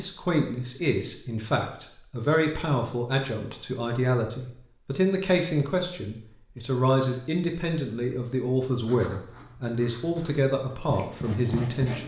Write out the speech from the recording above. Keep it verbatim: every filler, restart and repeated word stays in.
This quaintness is, in fact, a very powerful adjunct to ideality, but in the case in question it arises independently of the author's will and is altogether apart from his intention.